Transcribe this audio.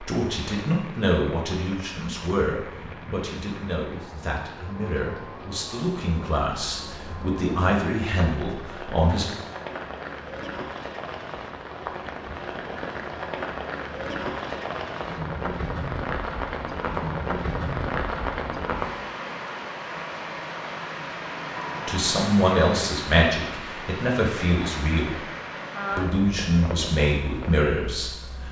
Dorothy did not know what illusions were, but he did know that a mirror was the looking glass with the ivory handle on his To someone else's magic, it never feels real. Illusion was made with mirrors.